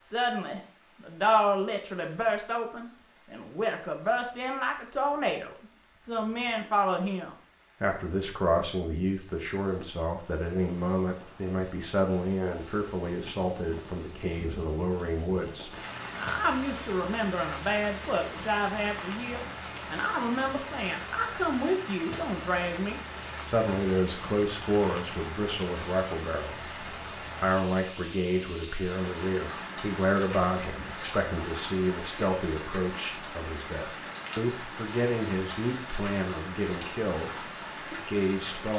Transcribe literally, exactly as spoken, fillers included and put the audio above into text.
Suddenly, the door literally burst open, and Whitaker burst in like a tornado. Some men followed him. After this crossing, the youth assured himself that at any moment they might be suddenly and fearfully assaulted from the caves of the lowering woods. I'm used to remembering a bad foot which I've had for years, and I remember saying, I'll come with you, don't drag me. Suddenly those close forests would bristle with rifle barrels. Iron-like brigades would appear in the rear. He glared about him, expecting to see the stealthy approach of his death. Forgetting his neat plan of getting killed, gazed